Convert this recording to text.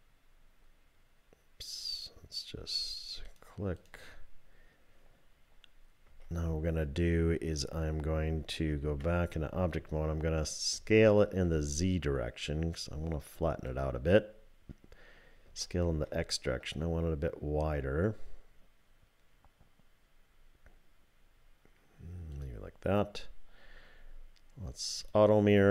Let's just click. Now what we're going to do is I'm going to go back into object mode. I'm going to scale it in the Z direction. So I'm going to flatten it out a bit. Scale in the X direction. I want it a bit wider. Leave it like that. Let's auto mirror.